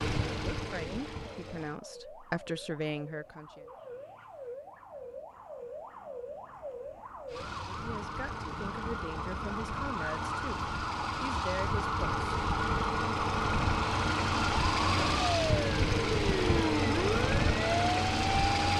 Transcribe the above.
Good writing, he pronounced, after surveying her conscientiously. He has got to think of the danger from his comrades, too. He's there at his post.